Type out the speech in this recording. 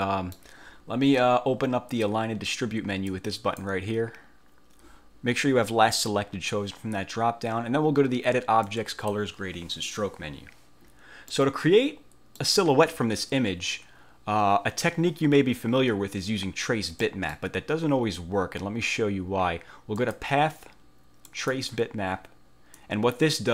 Let me open up the Align and Distribute menu with this button right here. Make sure you have last selected chosen from that drop down, and then we'll go to the Edit Objects, Colors, Gradients, and Stroke menu. So to create a silhouette from this image, a technique you may be familiar with is using Trace Bitmap, but that doesn't always work, and let me show you why. We'll go to Path, Trace Bitmap, and what this does